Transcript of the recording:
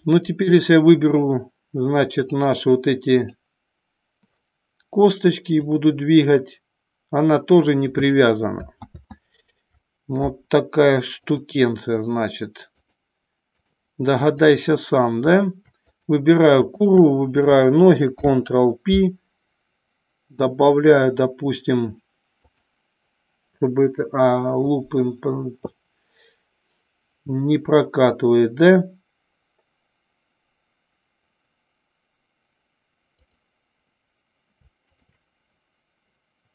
Ну, теперь, если я выберу, значит, наши вот эти косточки и буду двигать, она тоже не привязана. Вот такая штукенция, значит. Догадайся сам, да? Выбираю курву, выбираю ноги, Ctrl-P. Добавляю, допустим, чтобы это луп не прокатывает, да?